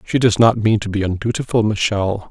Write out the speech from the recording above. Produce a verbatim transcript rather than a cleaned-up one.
She does not mean to be undutiful, Michelle.